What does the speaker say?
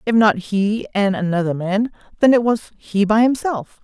If not he and another man, then it was he by himself.